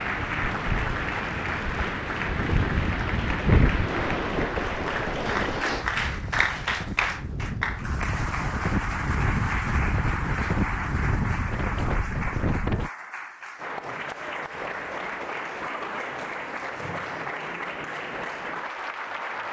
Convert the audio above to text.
(no speech)